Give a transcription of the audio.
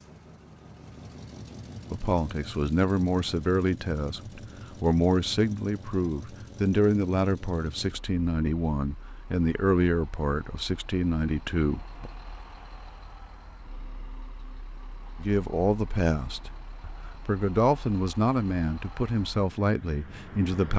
But politics was never more severely tasked or more signally proved than during the latter part of 1691 and the earlier part of 1692. Give all the past. For Godolphin was not a man to put himself lightly into the